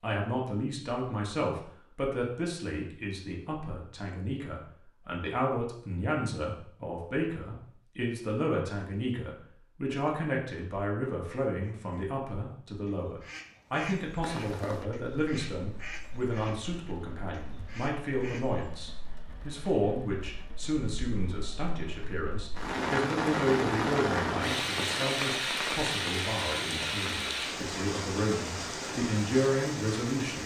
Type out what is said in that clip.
I have not the least doubt myself but that this lake is the Upper Tanganyika, and the Albert Nyanza of Baker is the Lower Tanganyika, which are connected by a river flowing from the upper to the lower. I think it possible, however, that Livingstone, with an unsuitable companion, might feel annoyance. His form, which soon assumes a stoutish appearance, is a little over the ordinary height of the stoutest possible bar in the view of the Roman, the enduring resolution